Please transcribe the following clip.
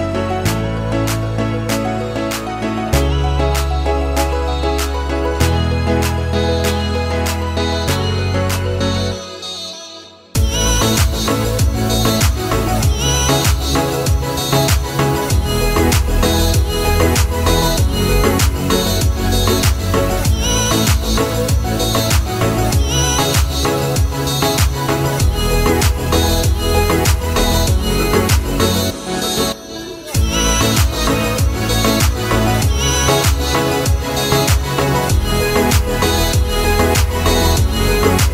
(no speech)